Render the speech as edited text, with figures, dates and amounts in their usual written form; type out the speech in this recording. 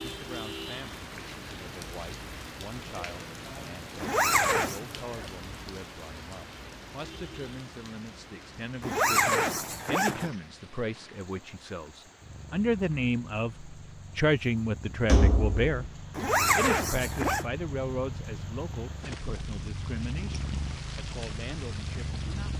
Mr. Brown's family consisted of a wife, one child, and an old colored woman who had brought him up. What determines and limits the extent of his business and determines the price at which he sells. Under the name of charging what the traffic will bear, it is practiced by the railroads as local and personal discrimination. It's called landlordship.